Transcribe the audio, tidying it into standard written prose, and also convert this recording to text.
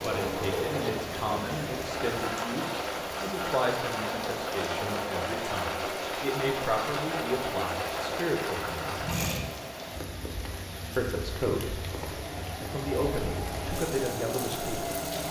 What is taken in its common extended use is applied to manifestation every time. It may properly be applied to spiritual things. Princess Code. From the opening, took a bit of yellowish paper,